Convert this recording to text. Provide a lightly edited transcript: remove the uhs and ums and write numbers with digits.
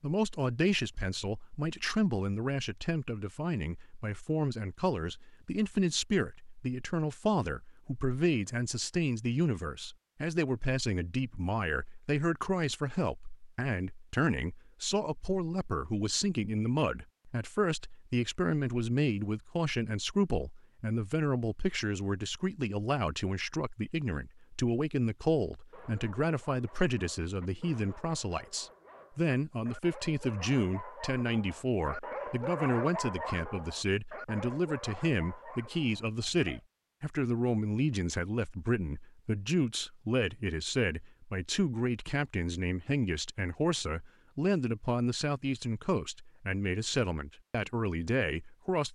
The most audacious pencil might tremble in the rash attempt of defining, by forms and colors, the infinite spirit, the eternal Father, who pervades and sustains the universe. As they were passing a deep mire, they heard cries for help, and, turning, saw a poor leper who was sinking in the mud. At first, the experiment was made with caution and scruple, and the venerable pictures were discreetly allowed to instruct the ignorant, to awaken the cold, and to gratify the prejudices of the heathen proselytes. Then, on the 15th of June, 1094, the governor went to the camp of the Cid and delivered to him the keys of the city. After the Roman legions had left Britain, the Jutes, led, it is said, by two great captains named Hengist and Horsa, landed upon the southeastern coast and made a settlement. That early day crossed